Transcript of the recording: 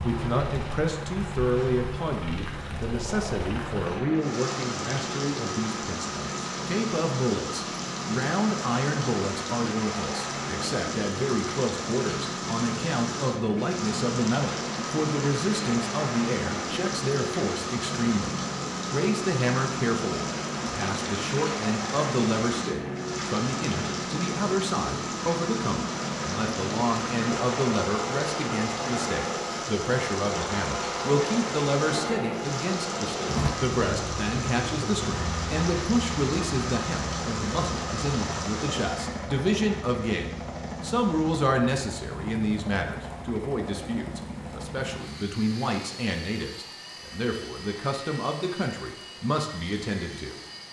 We cannot impress too thoroughly upon you the necessity for a real working mastery of these principles. Tape of bullets. Round iron bullets are worthless, except at very close quarters, on account of the lightness of the metal, for the resistance of the air checks their force extremely. Raise the hammer carefully. Pass the short end of the lever stick from the inner to the outer side over the cone, and let the long end of the lever rest against the stick. The pressure of the hammer will keep the lever steady against the stick. The breast then catches the string, and the push releases the hammer as the muscle is in line with the chest. Division of game. Some rules are necessary in these matters to avoid disputes, especially between whites and natives, and therefore the custom of the country must be attended to.